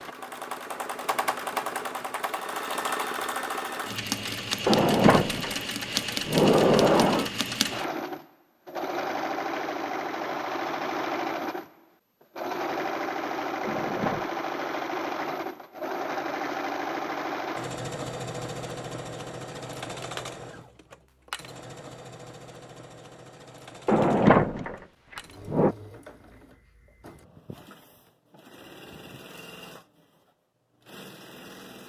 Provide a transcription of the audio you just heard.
(no speech)